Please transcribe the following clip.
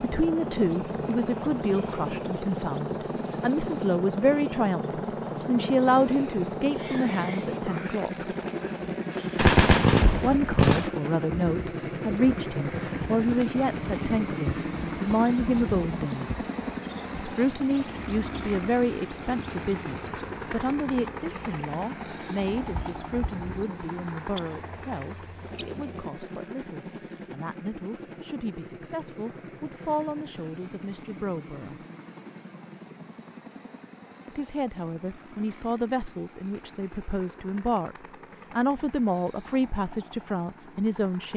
Between the two he was a good deal crushed and confounded, and Mrs. Low was very triumphant when she allowed him to escape from her hands at 10 o'clock. One card, or rather note, had reached him while he was yet at Tankerville, reminding him of old days. Scrutiny used to be a very expensive business, but under the existing law, made as the scrutiny would be in the borough itself, it would cost but little, and that little, should he be successful, would fall on the shoulders of Mr. Browborough. He shook his head, however, when he saw the vessels in which they proposed to embark, and offered them all a free passage to France in his own ship.